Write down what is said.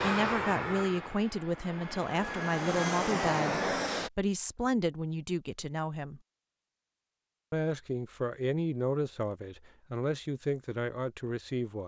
I never got really acquainted with him until after my little mother died, but he's splendid when you do get to know him. I'm asking for any notice of it, unless you think that I ought to receive one.